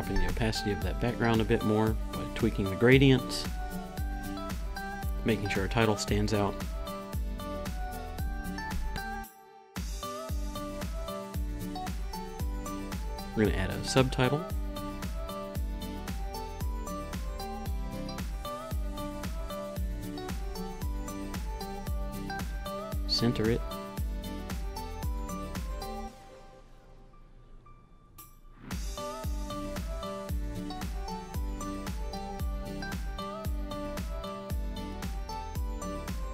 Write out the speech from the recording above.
the opacity of that background a bit more by tweaking the gradients, making sure our title stands out. We're going to add a subtitle. Center it.